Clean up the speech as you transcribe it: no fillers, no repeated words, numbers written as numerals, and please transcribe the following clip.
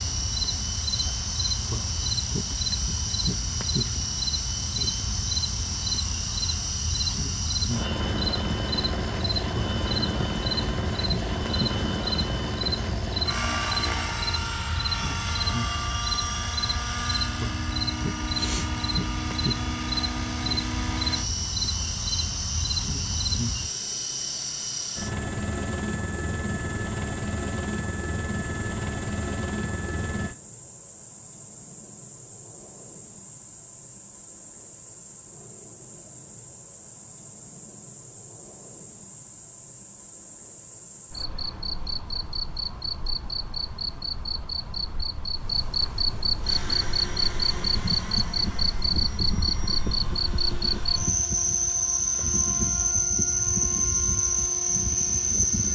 (no speech)